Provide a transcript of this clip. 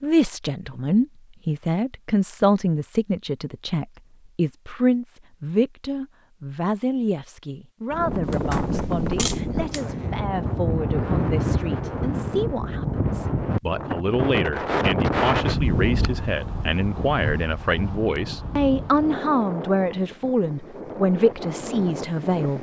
"This gentleman," he said, consulting the signature to the cheque, "is Prince Victor Vassilyevski." "Rather," remarked Spondee. "Let us fare forward upon this street and see what happens." But a little later Andy cautiously raised his head and inquired in a frightened voice, "Unharmed where it had fallen when Victor seized her veil."